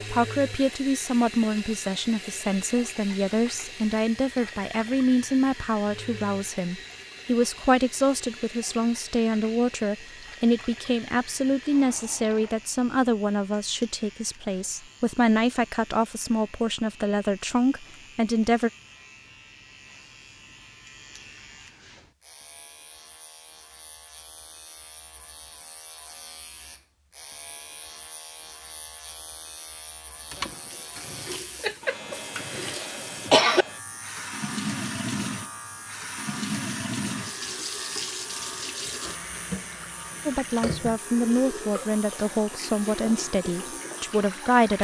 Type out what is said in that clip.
Parker appeared to be somewhat more in possession of his senses than the others, and I endeavored by every means in my power to rouse him. He was quite exhausted with his long stay under water, and it became absolutely necessary that some other one of us should take his place. With my knife I cut off a small portion of the leather trunk and endeavored but long swell from the northward rendered the hulk somewhat unsteady, which would have guided